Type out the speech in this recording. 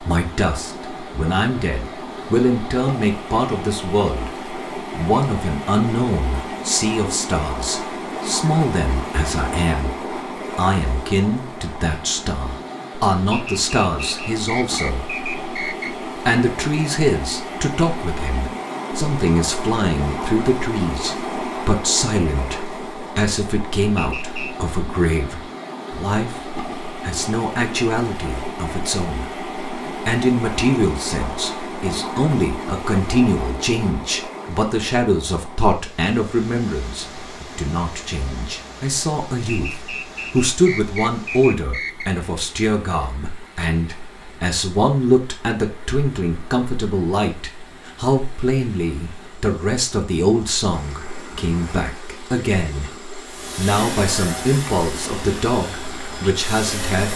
My dust, when I am dead, will in turn make part of this world, one of an unknown sea of stars. Small then as I am kin to that star. Are not the stars his also? And the trees his, to talk with him? Something is flying through the trees, but silent, as if it came out of a grave. Life has no actuality of its own, and in material sense is only a continual change. But the shadows of thought and of remembrance do not change. I saw a youth who stood with one older and of austere garb, and as one looked at the twinkling comfortable light, how plainly the rest of the old song came back again. Now by some impulse of the dog which hasn't had